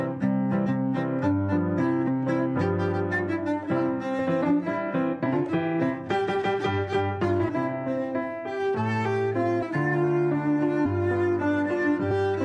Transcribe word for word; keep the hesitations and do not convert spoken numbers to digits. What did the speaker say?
(no speech)